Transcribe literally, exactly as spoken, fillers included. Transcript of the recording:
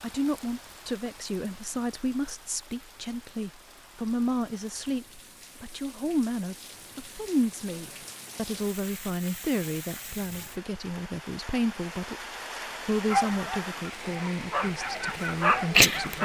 I do not want to vex you, and besides, we must speak gently, for Mamma is asleep. But your whole manner offends me. That is all very fine in theory, that plan of forgetting whatever is painful, but it will be somewhat difficult for me at least to carry and take to